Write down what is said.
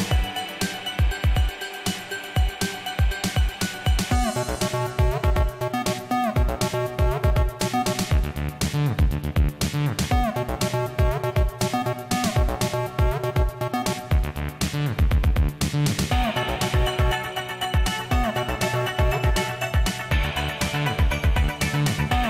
(no speech)